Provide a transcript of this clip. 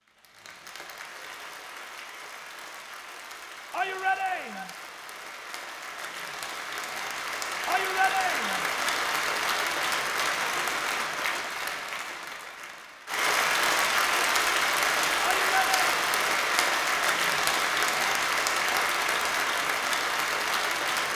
Are you ready? Are you ready? Are you ready?